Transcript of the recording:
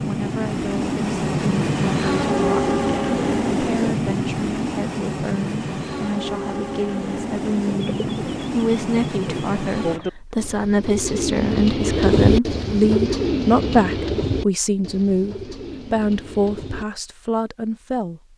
Whenever I go, there's something lovely to watch. A pair venturing ahead will burn, and I shall have a giddiness every moon. Who is nephew to Arthur, the son of his sister and his cousin. Lead, not back, we seem to move, bound forth past flood and fell.